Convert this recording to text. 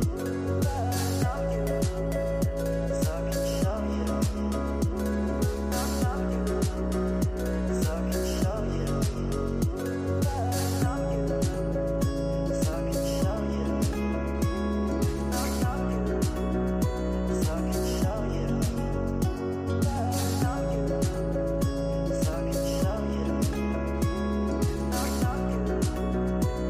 (no speech)